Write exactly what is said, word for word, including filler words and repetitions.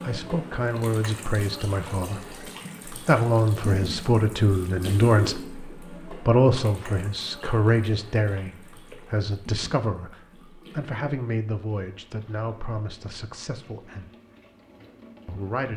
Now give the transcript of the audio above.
I spoke kind words of praise to my father, not alone for his fortitude and endurance, but also for his courageous daring as a discoverer, and for having made the voyage that now promised a successful end. Right